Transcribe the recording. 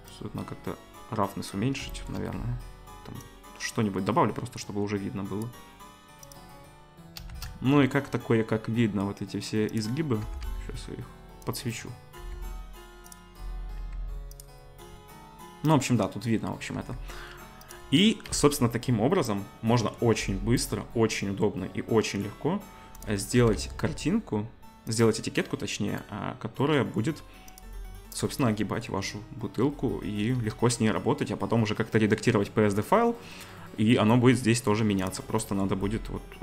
Тут надо как-то roughness уменьшить, наверное. Что-нибудь добавлю, просто чтобы уже видно было. Ну и как такое, как видно вот эти все изгибы. Сейчас я их подсвечу. Ну, в общем, да, тут видно, в общем, это. И, собственно, таким образом можно очень быстро, очень удобно и очень легко сделать картинку, сделать этикетку, точнее, которая будет, собственно, огибать вашу бутылку и легко с ней работать, а потом уже как-то редактировать PSD-файл, и оно будет здесь тоже меняться. Просто надо будет вот